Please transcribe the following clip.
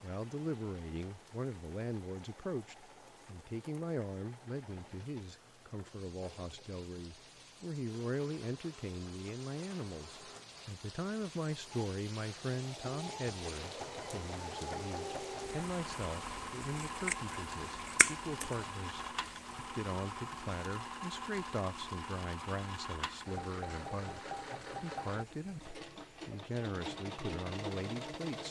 While deliberating, one of the landlords approached, and taking my arm, led me to his comfortable hostelry, where he royally entertained me and my animals. At the time of my story, my friend Tom Edwards, 10 years of age, and myself were in the turkey business, equal partners. Get onto the platter and scraped off some dry grass and a sliver and a bun, and carved it up, and generously put it on the lady's plates